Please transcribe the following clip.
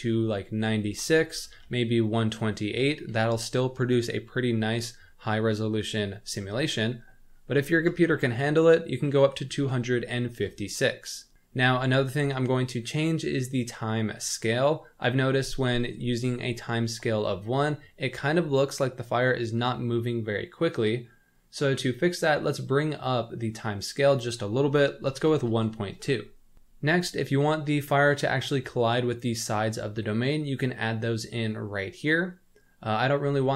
to like 96, maybe 128, that'll still produce a pretty nice high resolution simulation. But if your computer can handle it, you can go up to 256. Now, another thing I'm going to change is the time scale. I've noticed when using a time scale of 1, it kind of looks like the fire is not moving very quickly. So to fix that, let's bring up the time scale just a little bit. Let's go with 1.2. Next, if you want the fire to actually collide with the sides of the domain, you can add those in right here. I don't really want